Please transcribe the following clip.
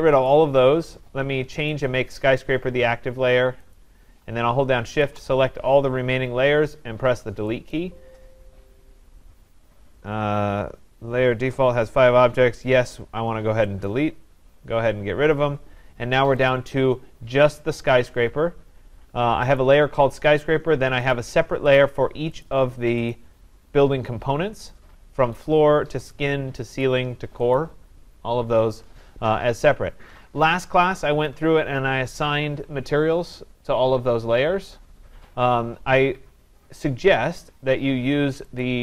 rid of all of those. Let me change and make Skyscraper the active layer. And then I'll hold down Shift, select all the remaining layers, and press the Delete key. Layer default has 5 objects. Yes, I want to go ahead and delete. Go ahead and get rid of them. And now we're down to just the Skyscraper. I have a layer called Skyscraper. Then I have a separate layer for each of the building components, from floor to skin to ceiling to core, all of those as separate. Last class I went through it and I assigned materials to all of those layers. I suggest that you use the